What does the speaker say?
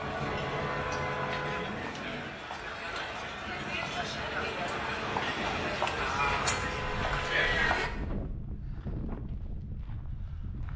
(no speech)